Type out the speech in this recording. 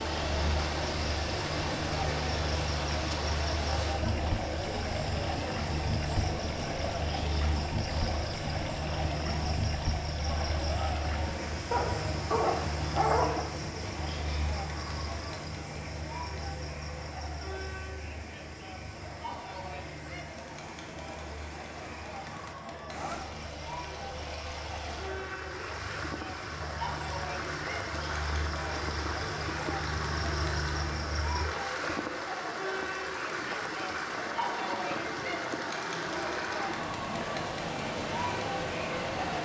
(no speech)